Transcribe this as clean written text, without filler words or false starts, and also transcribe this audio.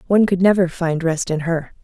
One could never find rest in her.